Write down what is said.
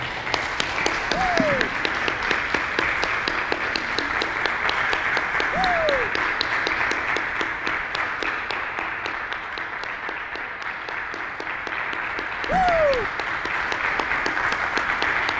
(no speech)